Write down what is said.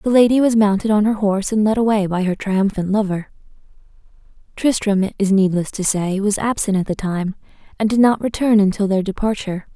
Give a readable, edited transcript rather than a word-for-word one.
The lady was mounted on her horse and led away by her triumphant lover. Tristram, it is needless to say, was absent at the time, and did not return until their departure.